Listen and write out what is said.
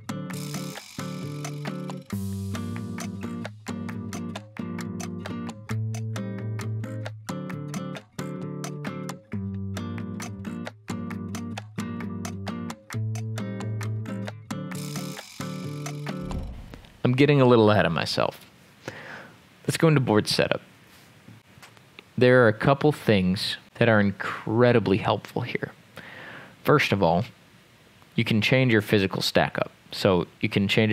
I'm getting a little ahead of myself. Let's go into board setup. There are a couple things that are incredibly helpful here. First of all, you can change your physical stack up. So you can change